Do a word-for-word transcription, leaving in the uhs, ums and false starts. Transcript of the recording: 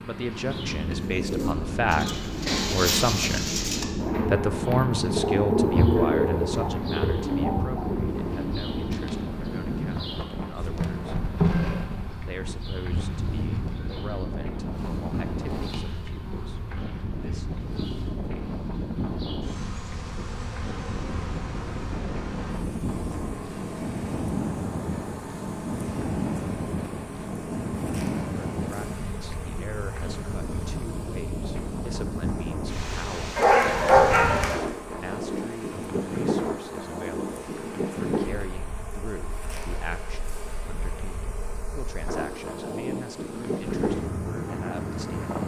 But the objection is based upon the fact, or assumption, that the forms of skill to be acquired and the subject matter to be appropriated have no interest on their own account. In other words, they are supposed to be irrelevant to the normal activities of the pupils. This has cut two ways. Discipline means power, mastery of the resources available for carrying through the action undertaken. Real transactions, a man has to prove interest in order to have to stand.